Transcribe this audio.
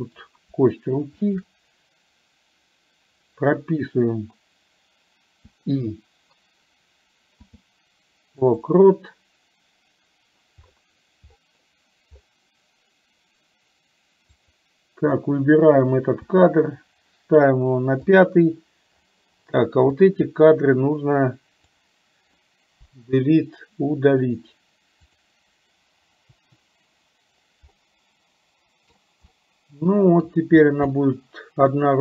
Тут кость руки. Прописываем и локрот. Так, выбираем этот кадр, ставим его на 5. Так, а вот эти кадры нужно delete, удалить. Ну вот теперь она будет одна